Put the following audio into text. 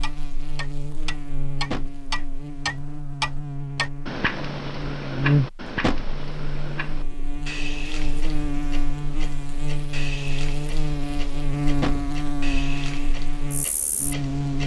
(no speech)